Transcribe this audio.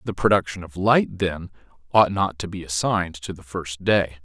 The production of light, then, ought not to be assigned to the first day.